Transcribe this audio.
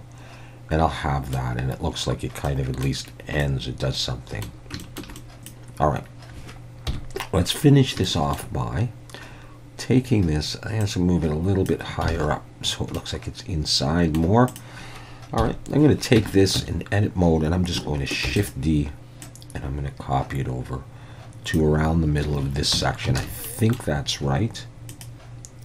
And I'll have that, and it looks like it kind of at least ends, it does something. All right, let's finish this off by taking this. I have to move it a little bit higher up so it looks like it's inside more. All right, I'm going to take this in edit mode, and I'm just going to Shift D, and I'm going to copy it over to around the middle of this section. I think that's right.